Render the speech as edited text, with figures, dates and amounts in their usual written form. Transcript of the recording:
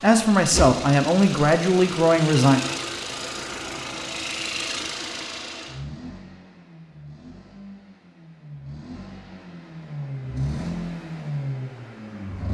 As for myself, I am only gradually growing resigned.